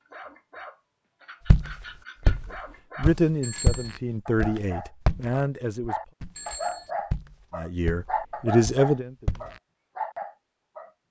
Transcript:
Written in 1738, and as it was published that year, it is evident that